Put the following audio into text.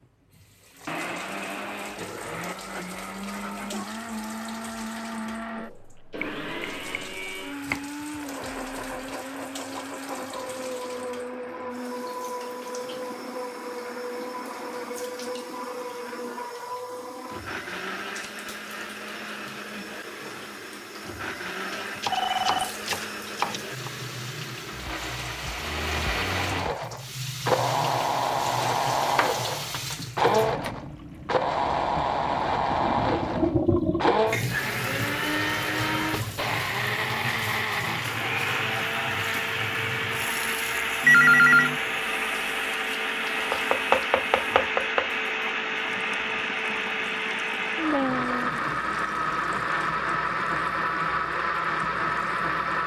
(no speech)